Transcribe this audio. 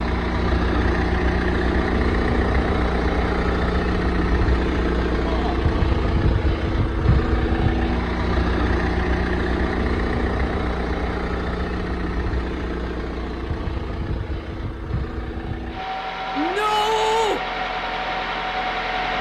(no speech)